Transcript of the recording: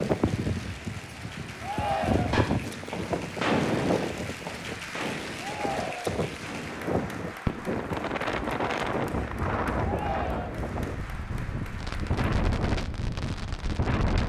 (no speech)